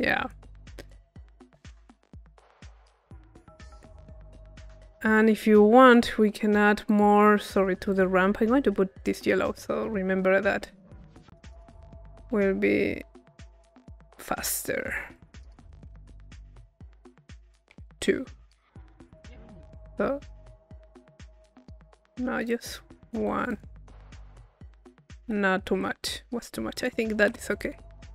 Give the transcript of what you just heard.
Yeah. And if you want, we can add more, sorry, to the ramp. I'm going to put this yellow, so remember that will be faster. 2. So now just 1. Not too much. Was too much. I think that is okay.